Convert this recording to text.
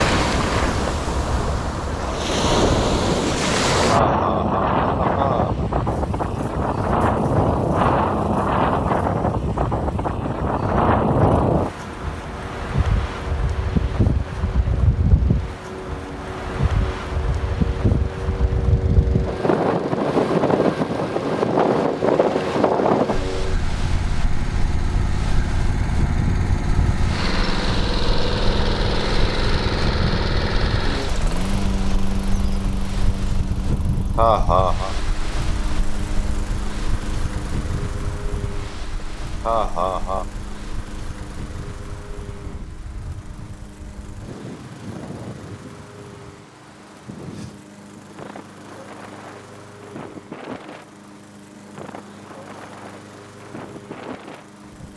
(no speech)